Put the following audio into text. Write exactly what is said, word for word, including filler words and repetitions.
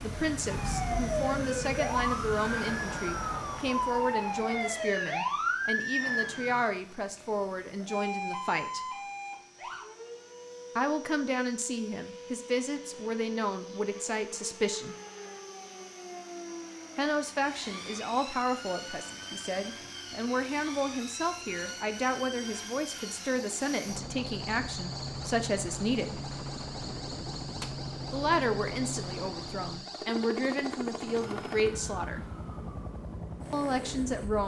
The princeps, who formed the second line of the Roman infantry, came forward and joined the spearmen, and even the triarii pressed forward and joined in the fight. I will come down and see him. His visits, were they known, would excite suspicion. Hanno's faction is all-powerful at present, he said, and were Hannibal himself here, I doubt whether his voice could stir the Senate into taking action, such as is needed. The latter were instantly overthrown, and were driven from the field with great slaughter. Elections at Rome